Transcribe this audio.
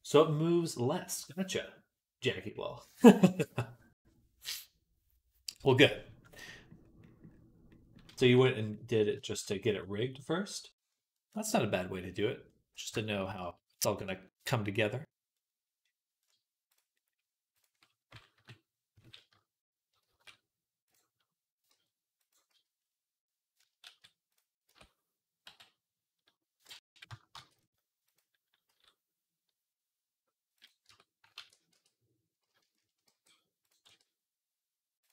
So it moves less. Gotcha. Jackie Law. Well, good. So you went and did it just to get it rigged first? That's not a bad way to do it. Just to know how it's all going to come together.